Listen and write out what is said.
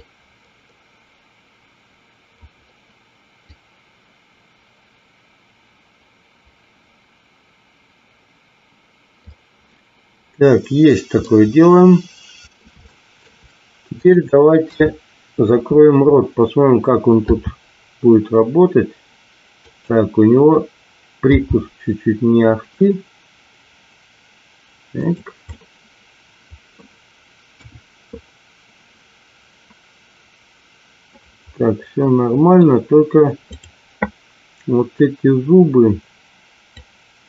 Так, есть такое дело. Теперь давайте закроем рот, посмотрим, как он тут будет работать. Так, у него прикус чуть-чуть не ахти. Так. Так, все нормально, только вот эти зубы